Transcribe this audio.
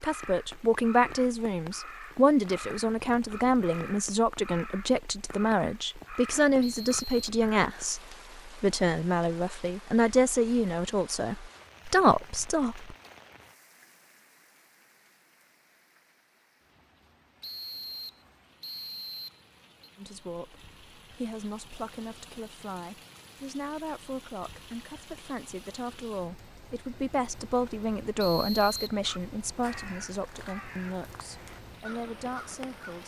Cuthbert, walking back to his rooms, wondered if it was on account of the gambling that Mrs. Octagon objected to the marriage. "Because I know he's a dissipated young ass," returned Mallow roughly, "and I dare say you know it also." Stop! His walk. He has not pluck enough to kill a fly. It was now about 4 o'clock, and Cuthbert fancied that after all, it would be best to boldly ring at the door and ask admission in spite of Mrs. Octagon and looks. And there were dark circles